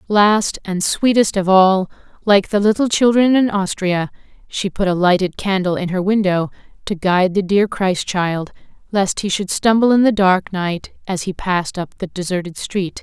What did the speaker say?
Last and sweetest of all, like the little children in Austria, she put a lighted candle in her window to guide the dear Christ child, lest he should stumble in the dark night as he passed up the deserted street.